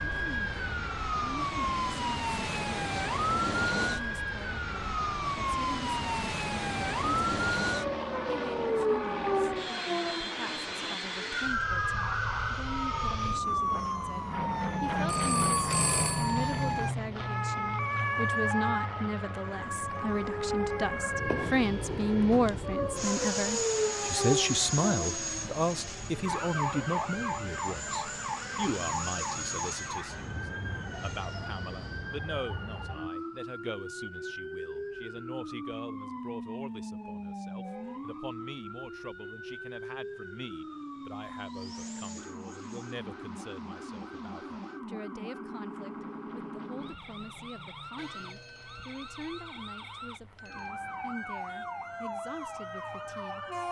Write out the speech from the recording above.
Which was not, nevertheless, a reduction to dust, France being more France than ever. She says she smiled and asked if his honour did not know who it was. You are mighty solicitous about Pamela, but no, not I. Let her go as soon as she will. She is a naughty girl and has brought all this upon herself, and upon me more trouble than she can have had from me. But I have overcome her all and will never concern myself about her. After a day of conflict, with the whole diplomacy of the continent, he returned that night to his apartments, and there, exhausted with fatigue,